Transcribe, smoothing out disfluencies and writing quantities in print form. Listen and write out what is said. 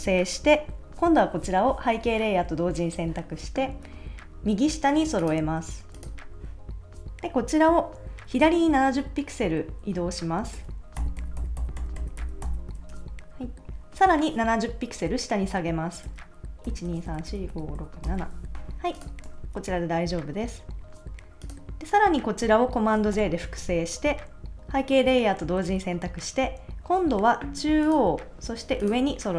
成して、今度はこちらを背景レイヤーと同時に選択して右下に揃えます。でこちらを左に70ピクセル移動します。はい、さらに70ピクセル下に下げます。1234567、はい、こちらで大丈夫です。でさらにこちらをコマンド J で複製して背景レイヤーと同時に選択して、今度は中央そして上に揃